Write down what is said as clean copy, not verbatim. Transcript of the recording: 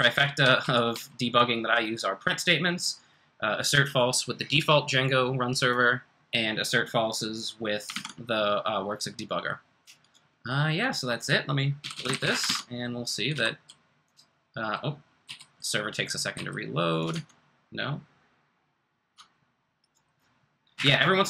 trifecta of debugging that I use are print statements, assert false with the default Django run server, and assert falses with the WorkSig debugger. Yeah, so that's it. Let me delete this, and we'll see that, oh, the server takes a second to reload. No. Yeah, every once in a